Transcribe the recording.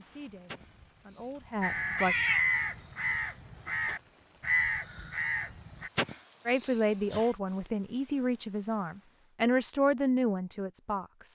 See, David, an old hat is like... Gravely laid the old one within easy reach of his arm, and restored the new one to its box.